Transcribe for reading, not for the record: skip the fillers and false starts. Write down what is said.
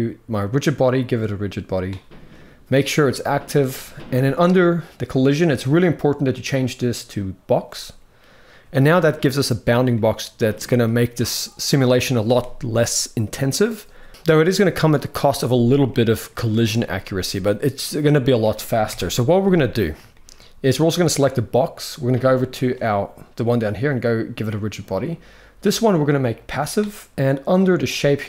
my rigid body, give it a rigid body. Make sure it's active. And then under the collision, it's really important that you change this to box. And now that gives us a bounding box that's gonna make this simulation a lot less intensive. Though it is gonna come at the cost of a little bit of collision accuracy, but it's gonna be a lot faster. So what we're gonna do is we're also gonna select the box. We're gonna go over to the one down here and go give it a rigid body. This one we're gonna make passive, and under the shape